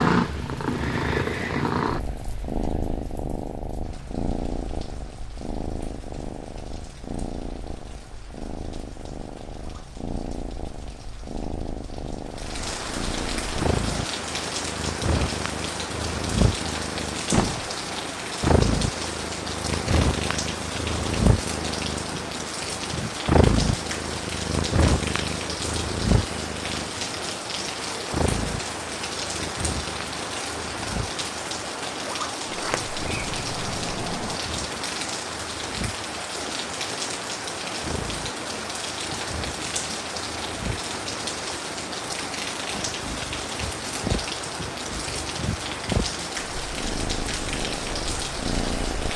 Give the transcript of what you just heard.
(no speech)